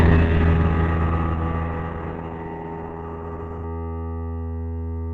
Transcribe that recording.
(no speech)